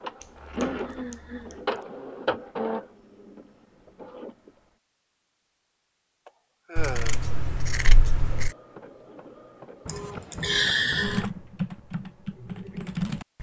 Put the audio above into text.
(no speech)